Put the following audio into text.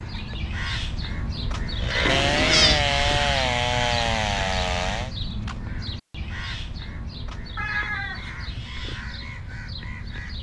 (no speech)